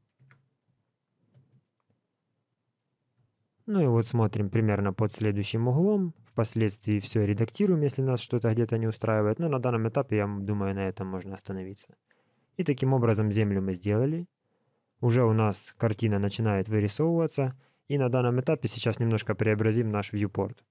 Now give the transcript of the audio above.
Ну и вот смотрим примерно под следующим углом. Впоследствии все редактируем, если нас что-то где-то не устраивает. Но на данном этапе, я думаю, на этом можно остановиться. И таким образом землю мы сделали. Уже у нас картина начинает вырисовываться. И на данном этапе сейчас немножко преобразим наш viewport.